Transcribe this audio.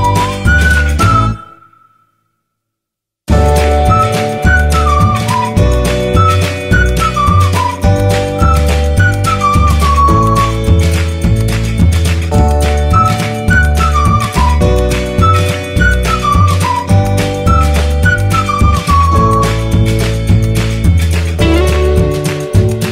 (no speech)